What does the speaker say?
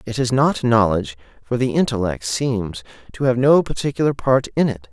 It is not knowledge, for the intellect seems to have no particular part in it.